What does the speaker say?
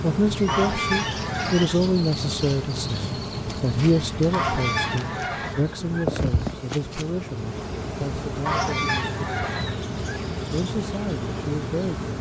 Of Mr. Brookshirt, it is only necessary to say that he is still at Polster, vexing the souls of his parishioners, like the God of the in society, she is very good,